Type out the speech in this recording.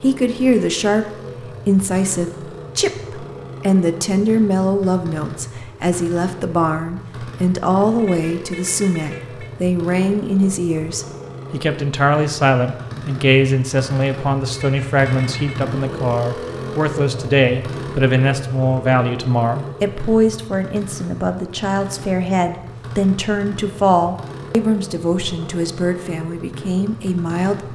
He could hear the sharp, incisive chip and the tender, mellow love notes as he left the barn, and all the way to the sumac they rang in his ears. He kept entirely silent and gazed incessantly upon the stony fragments heaped up in the car, worthless today, but of inestimable value tomorrow. It poised for an instant above the child's fair head, then turned to fall. Abram's devotion to his bird family became a mild